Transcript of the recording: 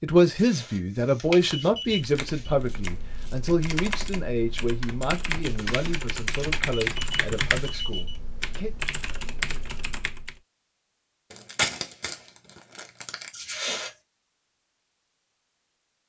It was his view that a boy should not be exhibited publicly until he reached an age where he might be in the running for some sort of colours at a public school. Okay.